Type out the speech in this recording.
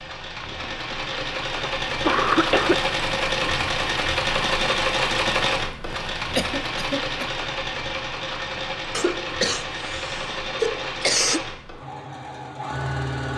(no speech)